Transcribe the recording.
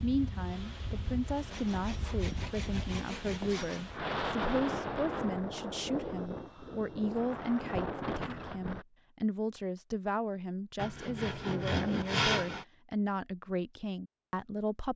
Meantime, the princess could not sleep for thinking of her Blue Bird. Suppose sportsmen should shoot him, or eagles and kites attack him, and vultures devour him just as if he were a mere bird and not a great king. That little puppet